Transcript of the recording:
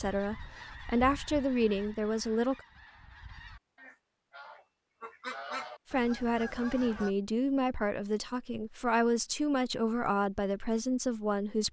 etc. And after the reading, there was a little friend who had accompanied me do my part of the talking, for I was too much overawed by the presence of one whose